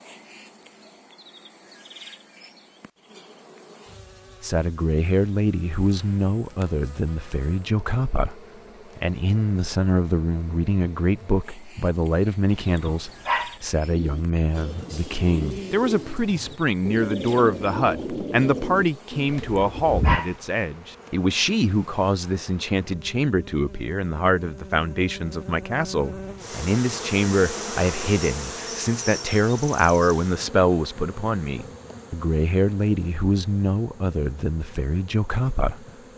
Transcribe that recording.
sat a gray-haired lady who was no other than the fairy Jocapa, and in the center of the room, reading a great book by the light of many candles, sat a young man, the king. There was a pretty spring near the door of the hut, and the party came to a halt at its edge. It was she who caused this enchanted chamber to appear in the heart of the foundations of my castle, and in this chamber I have hidden since that terrible hour when the spell was put upon me. A gray-haired lady who was no other than the fairy Jocapa,